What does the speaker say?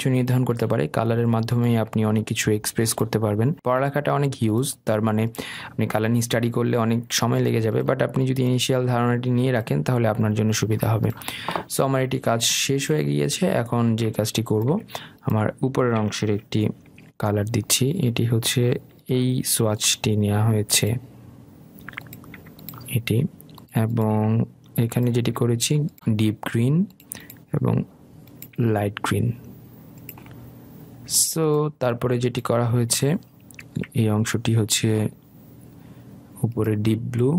কিছু নির্ধারণ করতে পারে। কালারের মাধ্যমে আপনি অনেক কিছু এক্সপ্রেস করতে পারবেন। পড়ালেখাটা অনেক হিউজ, তার মানে আপনি কালার নিয়ে স্টাডি করলে অনেক সময় লেগে যাবে, বাট আপনি যদি ইনিশিয়াল ধারণাটি নিয়ে রাখেন তাহলে আপনার জন্য সুবিধা হবে। সো আমার এটি কাজ শেষ হয়ে গিয়েছে। এখন যে কাজটি করব, আমার উপরের অংশের একটি কালার দিচ্ছি। এটি হচ্ছে এই সোয়াচটি নেওয়া হয়েছে এটি, এবং এখানে যেটি করেছি ডিপ গ্রিন এবং লাইট গ্রিন। সো তারপরে যেটি করা হয়েছে, এই অংশটি হচ্ছে উপরে ডিপ ব্লু